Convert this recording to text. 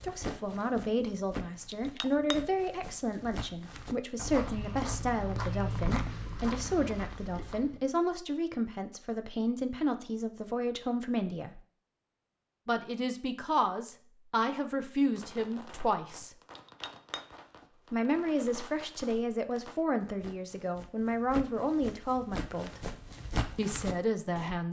Joseph Wilmot obeyed his old master, and ordered a very excellent luncheon, which was served in the best style of the Dauphin, and a sojourn at the Dauphin is almost a recompense for the pains and penalties of the voyage home from India. But it is because I have refused him twice. My memory is as fresh today as it was 34 years ago, when my wrongs were only a 12-month old, he said as their hands